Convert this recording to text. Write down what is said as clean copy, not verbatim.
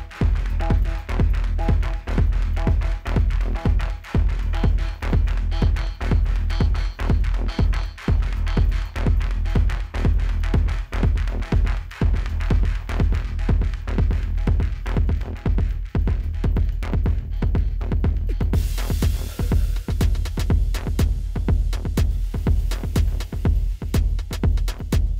(no speech)